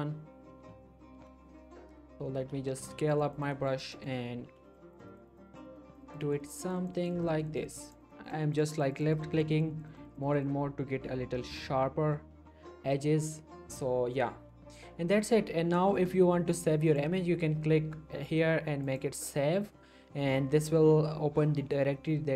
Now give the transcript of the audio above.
So let me just scale up my brush and do it something like this. I am just like left clicking more and more to get a little sharper edges. So yeah, and that's it. And now if you want to save your image, you can click here and make it save, and this will open the directory that